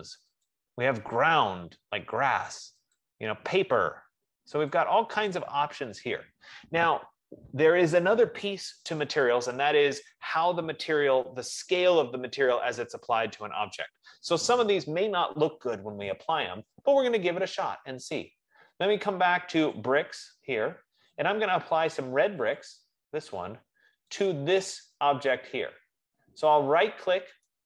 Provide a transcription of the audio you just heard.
We have ground, like grass, paper. So we've got all kinds of options here. Now, there is another piece to materials, and that is how the scale of the material as it's applied to an object. So some of these may not look good when we apply them, but we're going to give it a shot and see. Let me come back to bricks here, and I'm going to apply some red bricks, this one, to this object here. So I'll right-click